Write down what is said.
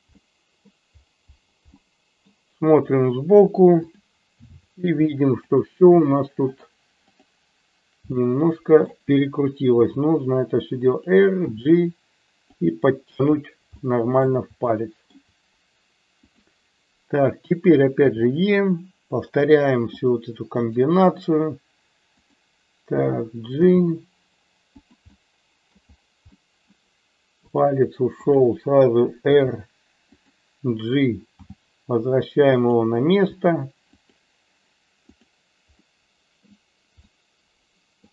Смотрим сбоку и видим, что все у нас тут немножко перекрутилось. Нужно это все дело R, G и подтянуть нормально в палец. Так, теперь опять же E. Повторяем всю вот эту комбинацию. Так, G. Палец ушел, сразу R, G. Возвращаем его на место.